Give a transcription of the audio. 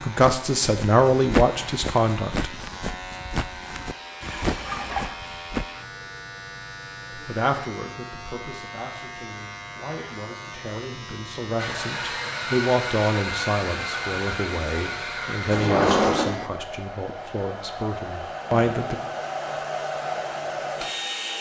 Augustus had narrowly watched his conduct. But afterward, with the purpose of ascertaining why it was that Harry had been so reticent, they walked on in silence for a little way, and then he asked her some question about Florence Burton. Why that the